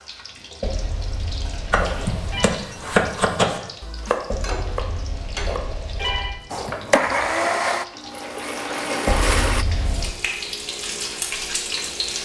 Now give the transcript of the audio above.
(no speech)